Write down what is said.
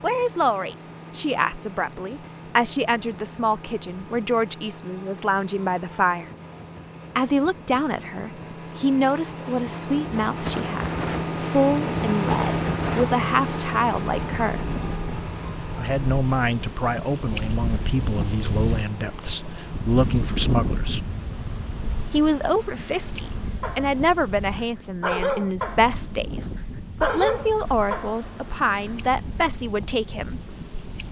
"Where is Laurie?" she asked abruptly, as she entered the small kitchen where George Eastman was lounging by the fire. As he looked down at her, he noticed what a sweet mouth she had, full and red, with a half-childlike curve. "I had no mind to pry openly among the people of these lowland depths, looking for smugglers." He was over 50, and had never been a handsome man in his best days, but Lynnfield oracles opined that Bessie would take him.